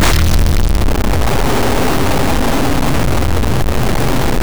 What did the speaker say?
(no speech)